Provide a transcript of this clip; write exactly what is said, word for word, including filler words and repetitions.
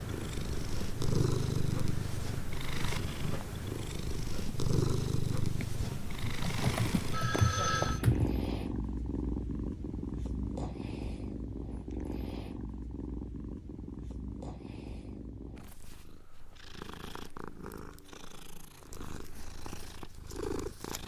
(no speech)